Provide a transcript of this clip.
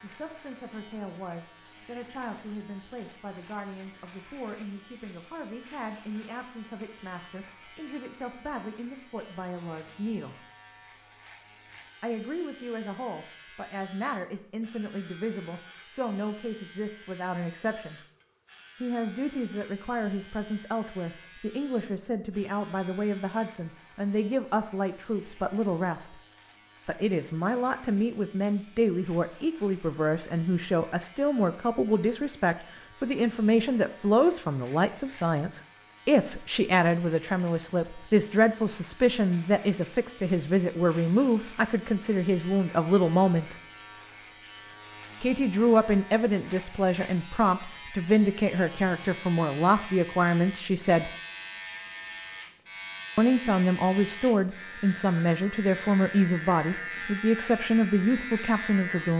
The substance of her tale was that a child who had been placed by the guardians of the poor in the keeping of Harvey had, in the absence of its master, injured itself badly in the foot by a large needle. I agree with you as a whole, but as matter is infinitely divisible, so no case exists without an exception. He has duties that require his presence elsewhere. The English are said to be out by the way of the Hudson, and they give us light troops but little rest. But it is my lot to meet with men daily who are equally perverse and who show a still more culpable disrespect for the information that flows from the lights of science. If, she added with a tremulous lip, this dreadful suspicion that is affixed to his visit were removed, I could consider his wound of little moment. Katy drew up in evident displeasure, and prompt to vindicate her character for more lofty acquirements, she said, Morning found them all restored, in some measure, to their former ease of body, with the exception of the youthful captain of dragoons.